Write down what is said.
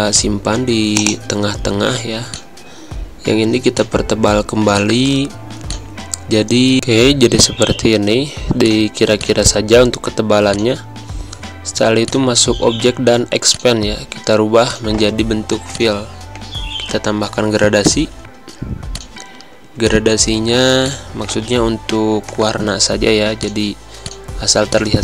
simpan di tengah-tengah ya. Yang ini kita pertebal kembali. Jadi jadi seperti ini, dikira-kira saja untuk ketebalannya. Setelah itu masuk objek dan expand ya, kita rubah menjadi bentuk fill. Kita tambahkan gradasi. Gradasinya maksudnya untuk warna saja ya, jadi asal terlihat